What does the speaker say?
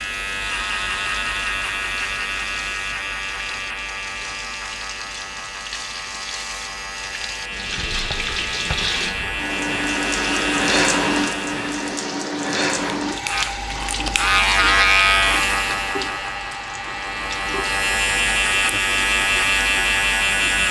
(no speech)